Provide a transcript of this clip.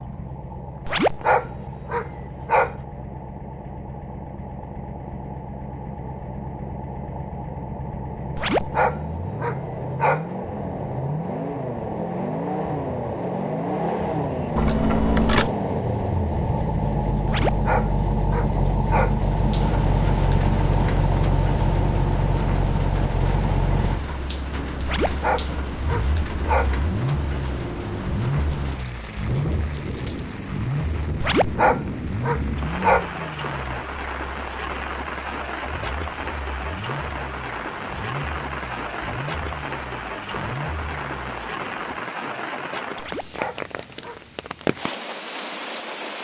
(no speech)